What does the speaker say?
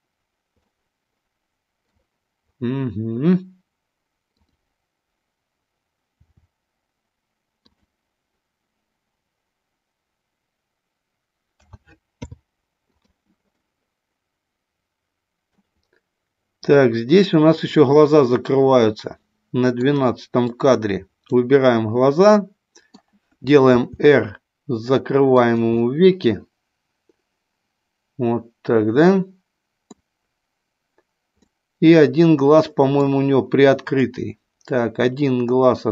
Uhum. Так, здесь у нас еще глаза закрываются на 12-м кадре. Выбираем глаза, делаем R с закрываемым веки. Вот так, да? И один глаз, по-моему, у него приоткрытый. Так, один глаз